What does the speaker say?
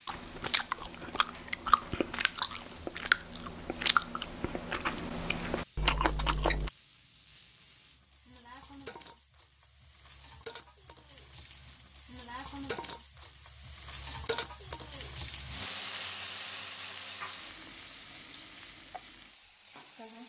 (no speech)